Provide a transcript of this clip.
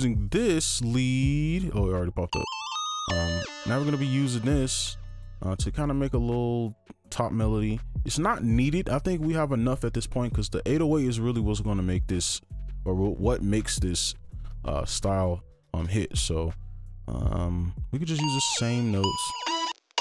using this lead. Oh, it already popped up. Now we're gonna be using this to kind of make a little top melody. It's not needed. I think we have enough at this point because the 808 is really what's going to make this, or what makes this style hit. So we could just use the same notes.